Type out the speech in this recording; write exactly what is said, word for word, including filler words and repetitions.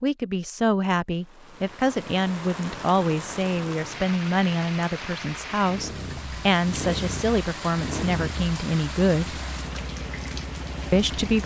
We could be so happy if Cousin Ann wouldn't always say we are spending money on another person's house, and such a silly performance never came to any good. Wish to be